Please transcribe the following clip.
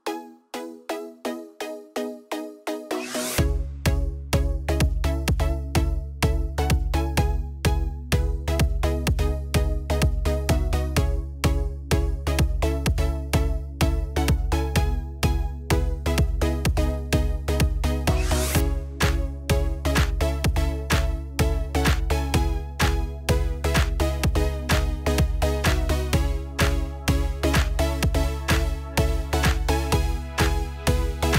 (no speech)